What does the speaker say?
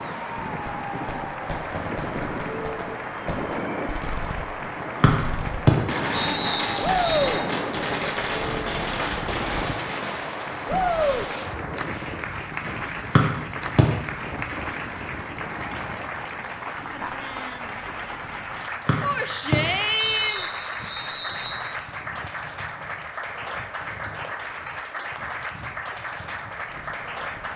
(no speech)